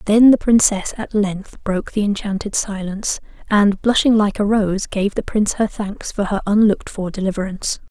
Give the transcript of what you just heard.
Then the princess at length broke the enchanted silence, and, blushing like a rose, gave the prince her thanks for her unlooked-for deliverance.